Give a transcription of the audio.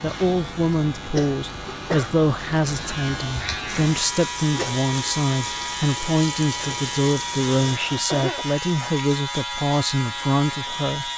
The old woman paused, as though hesitating, then stepped to one side, and pointing to the door of the room, she said, letting her visitor pass in front of her,